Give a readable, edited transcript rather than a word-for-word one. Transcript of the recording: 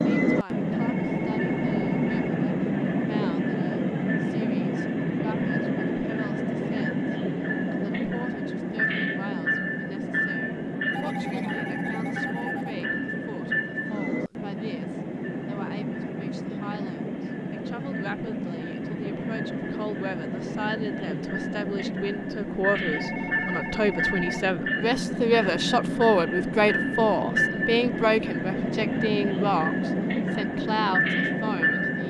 Meantime, Clark studied the movement found in a series of rapids where the perilous descents and the portage of 13 rails would be necessary. Fortunately, they found a small creek at the foot of the falls, and by this they were able to reach the highlands. They travelled rapidly until the approach of cold weather decided them to establish winter quarters on October 27th. The rest of the river shot forward with great force, and being broken by projecting rocks, sent clouds of foam into the